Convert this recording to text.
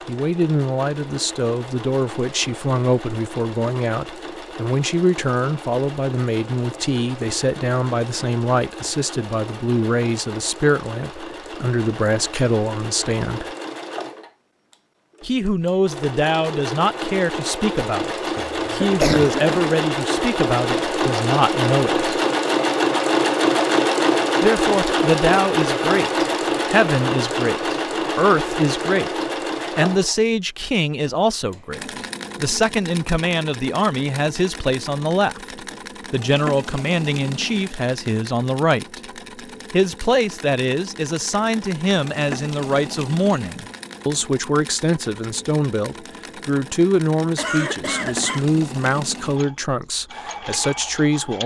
He waited in the light of the stove, the door of which she flung open before going out, and when she returned, followed by the maiden with tea, they sat down by the same light, assisted by the blue rays of a spirit lamp under the brass kettle on the stand. He who knows the Tao does not care to speak about it. He who is ever ready to speak about it does not know it. Therefore, the Tao is great, heaven is great, earth is great, and the sage king is also great. The second in command of the army has his place on the left. The general commanding-in-chief has his on the right. His place, that is assigned to him as in the rites of mourning. Which were extensive and stone-built, grew 2 enormous beeches with smooth mouse-colored trunks, as such trees will